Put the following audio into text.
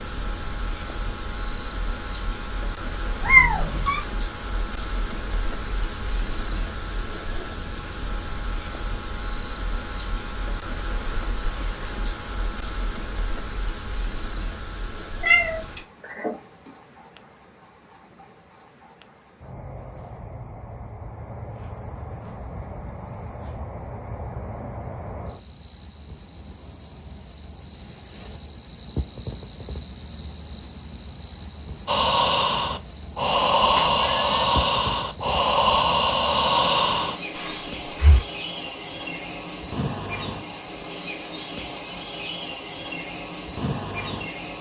(no speech)